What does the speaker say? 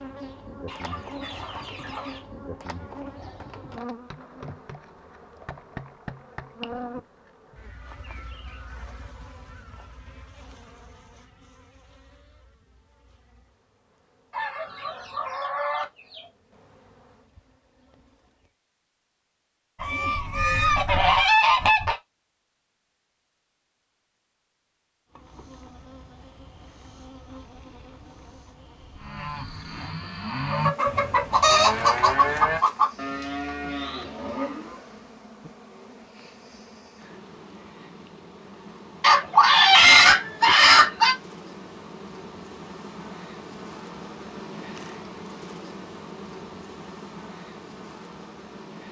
Definitely, definitely.